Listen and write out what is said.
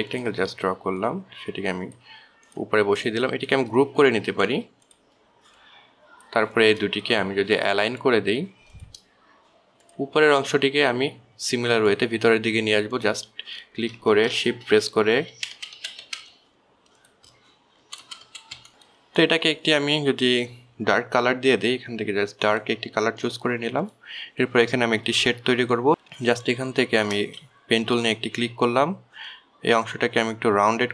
Rectangle just draw করলাম, সেটিকে আমি উপরে বসিয়ে দিলাম। এটিকে আমি গ্রুপ করে নিতে পারি। তারপরে এই দুটিকে আমি যদি অ্যালাইন করে দেই, উপরের অংশটিকে আমি সিমিলার ওয়েতে ভিতরের দিকে নিয়ে আসবো। জাস্ট ক্লিক করে শিফট প্রেস করে, তো এটাকে একটি আমি যদি ডার্ক কালার দিয়ে দিই, এখান থেকে জাস্ট ডার্ক একটি কালার চুজ করে নিলাম। এরপর এখানে আমি একটি শেড তৈরি করব। জাস্ট এখান থেকে আমি পেন টুল নিয়ে একটি ক্লিক করলাম, এই অংশটাকে আমি একটু রাউন্ডেড